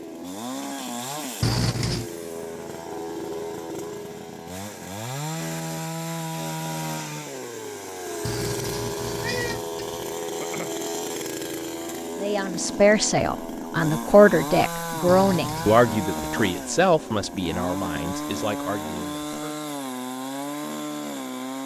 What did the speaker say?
Lay on a spare sail on the quarter deck, groaning. To argue that the tree itself must be in our minds is like arguing